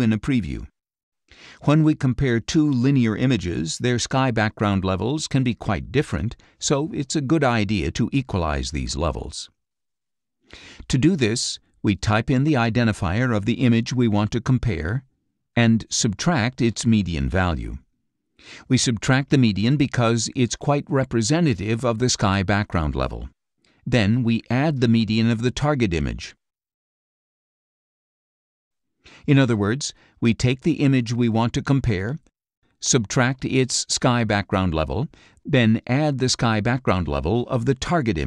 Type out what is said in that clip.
in a preview. When we compare two linear images, their sky background levels can be quite different, so it's a good idea to equalize these levels. To do this, we type in the identifier of the image we want to compare and subtract its median value. We subtract the median because it's quite representative of the sky background level. Then we add the median of the target image. In other words, we take the image we want to compare, subtract its sky background level, then add the sky background level of the target image.